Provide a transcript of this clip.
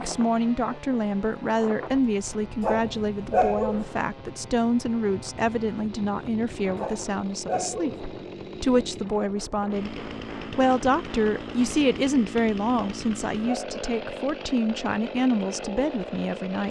Next morning, Dr. Lambert rather enviously congratulated the boy on the fact that stones and roots evidently did not interfere with the soundness of his sleep, to which the boy responded, "Well, Doctor, you see it isn't very long since I used to take 14 china animals to bed with me every night."